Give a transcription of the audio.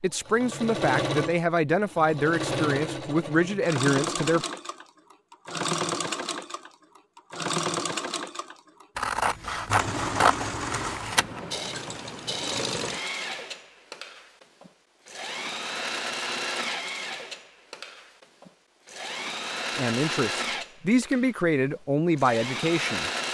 It springs from the fact that they have identified their experience with rigid adherence to their and interest. These can be created only by education.